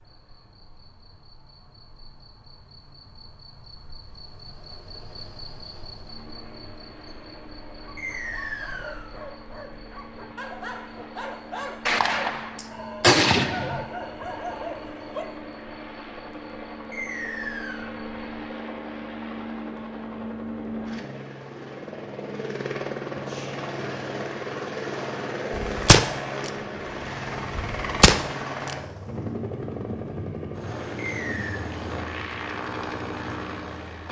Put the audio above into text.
(no speech)